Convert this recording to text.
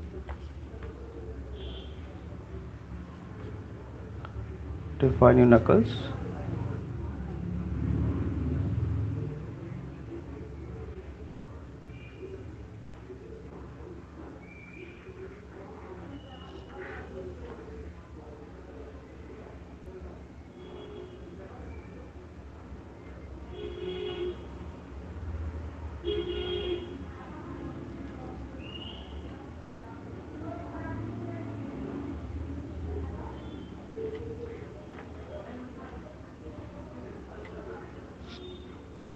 Define your knuckles.